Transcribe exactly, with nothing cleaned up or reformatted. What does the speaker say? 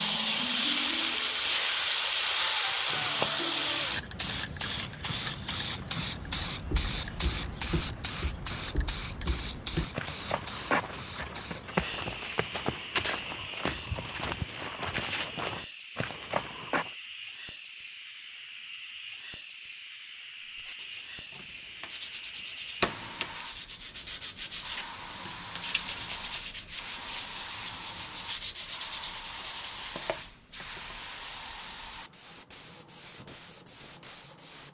(no speech)